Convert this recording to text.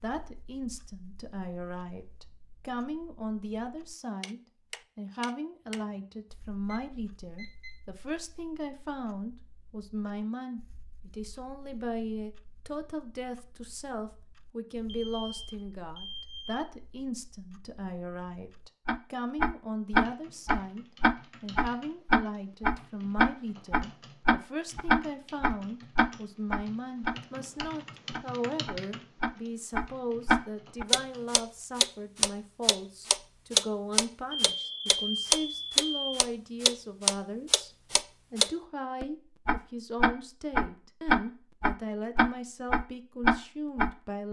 that instant I arrived, coming on the other side, and having alighted from my litter, the first thing I found was my money. It is only by a total death to self we can be lost in God. That instant I arrived, coming on the other side, and having alighted from my litter, the first thing I found was my money. It must not, however, be supposed that divine love suffered my faults to go unpunished. He conceives too low ideas of others and too high of his own state, and that I let myself be consumed by